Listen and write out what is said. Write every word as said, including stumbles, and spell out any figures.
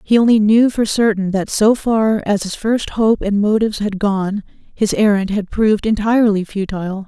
He only knew for certain that so far as his first hope and motives had gone, his errand had proved entirely futile.